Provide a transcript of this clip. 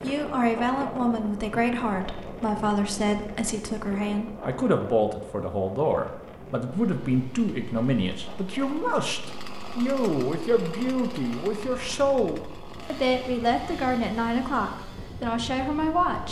You are a valiant woman with a great heart, my father said as he took her hand. I could have bolted for the hall door, but it would have been too ignominious. But you must! You, with your beauty, with your soul. I bet we left the garden at 9 o'clock. Then I'll show her my watch.